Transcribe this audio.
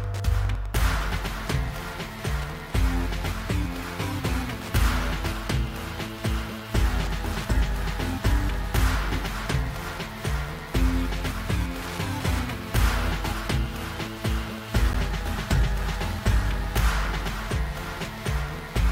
(no speech)